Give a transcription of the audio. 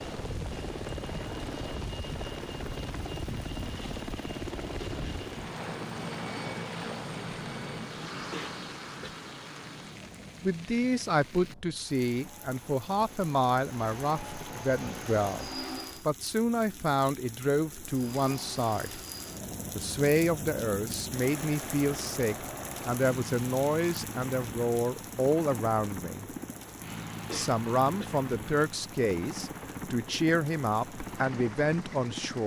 With this I put to sea, and for half a mile my raft went well, but soon I found it drove to one side. The sway of the earth made me feel sick, and there was a noise and a roar all around me. Some rum from the Turk's case to cheer him up, and we went on shore.